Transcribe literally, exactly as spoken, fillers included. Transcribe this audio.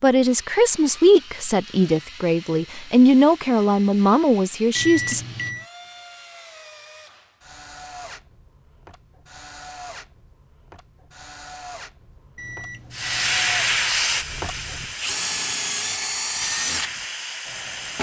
"But it is Christmas week," said Edith gravely, "and you know, Caroline, when Mama was here, she used to..."